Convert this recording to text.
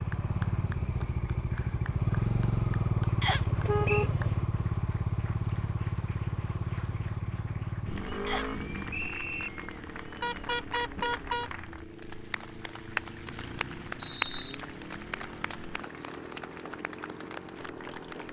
(no speech)